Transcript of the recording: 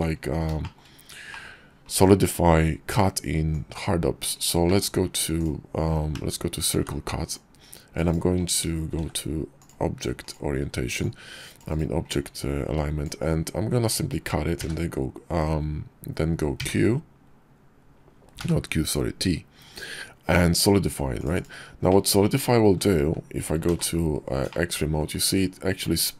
like solidify cut in hard ups. So let's go to circle cut, and I'm going to go to object orientation, object alignment, and I'm gonna simply cut it, and then go T, and solidify it. Right now, what solidify will do, if I go to X remote, you see it actually